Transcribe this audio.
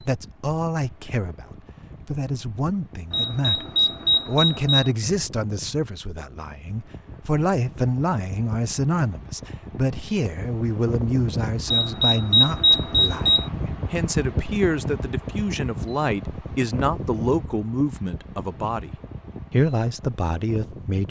That's all I care about, for that is one thing that matters. One cannot exist on this surface without lying, for life and lying are synonymous. But here we will amuse ourselves by not lying. Hence it appears that the diffusion of light is not the local movement of a body. Here lies the body of Major